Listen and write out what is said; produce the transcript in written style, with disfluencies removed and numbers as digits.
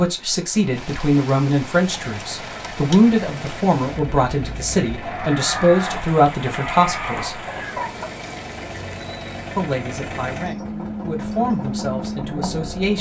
which succeeded between the Roman and French troops. The wounded of the former were brought into the city and disposed throughout the different hospitals. The ladies of high rank, who had formed themselves into associations